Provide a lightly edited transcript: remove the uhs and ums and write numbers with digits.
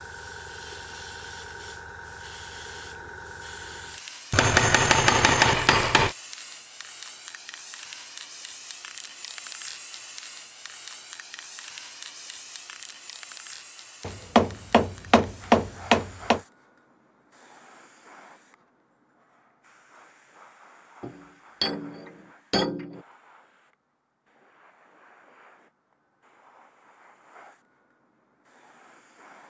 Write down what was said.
(no speech)